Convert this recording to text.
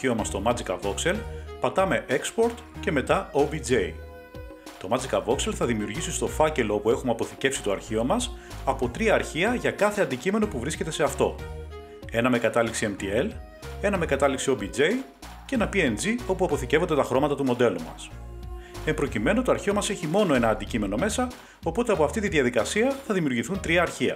Μας το Magica Voxel, πατάμε Export και μετά OBJ. Το Magica Voxel θα δημιουργήσει στο φάκελο όπου έχουμε αποθηκεύσει το αρχείο μας από 3 αρχεία για κάθε αντικείμενο που βρίσκεται σε αυτό. Ένα με κατάληξη MTL, ένα με κατάληξη OBJ και ένα PNG όπου αποθηκεύονται τα χρώματα του μοντέλου μας. Εν προκειμένου το αρχείο μας έχει μόνο ένα αντικείμενο μέσα, οπότε από αυτή τη διαδικασία θα δημιουργηθούν 3 αρχεία.